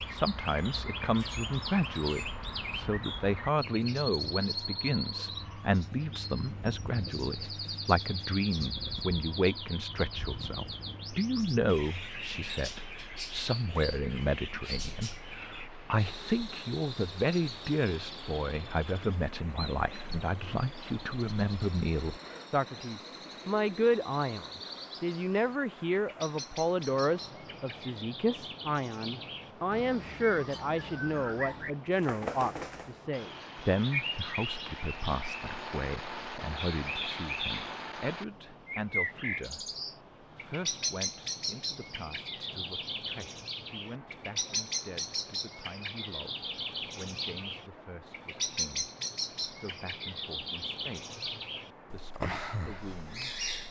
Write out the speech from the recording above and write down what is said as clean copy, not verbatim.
Sometimes it comes to them gradually, so that they hardly know when it begins, and leaves them as gradually, like a dream when you wake and stretch yourself. "Do you know," she said, "somewhere in the Mediterranean, I think you're the very dearest boy I've ever met in my life, and I'd like you to remember me." Socrates: My good Ion, did you never hear of Apollodorus of Cyzicus? Ion: I am sure that I should know what a general ought to say. Then the housekeeper passed that way and hurried to soothe him. Edward and Elfrida first went into the past to look for treasure. He went back instead to the time he loved, when James I was king, go back and forth in space. The streets of the room